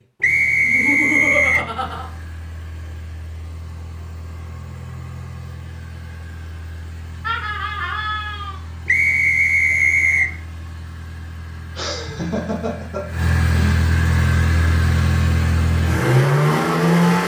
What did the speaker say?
(no speech)